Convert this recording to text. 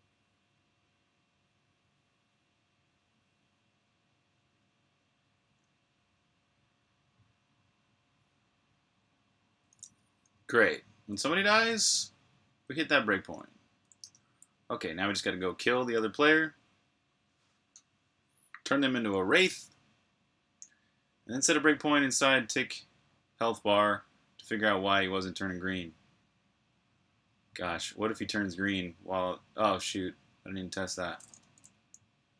Great. When somebody dies, we hit that breakpoint. Okay, now we just got to go kill the other player, turn them into a wraith, and then set a breakpoint inside tick health bar to figure out why he wasn't turning green. Gosh, what if he turns green while... Oh, shoot. I didn't even test that.